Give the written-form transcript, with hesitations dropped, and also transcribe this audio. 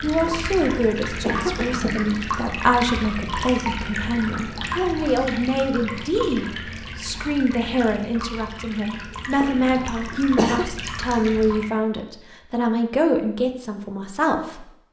You are so good as Jasper, Isabelle, that I should make a pleasant companion. Holy old maid, indeed! Screamed the heron, interrupting her. Mother Magpie, you must tell me where you found it, that I may go and get some for myself.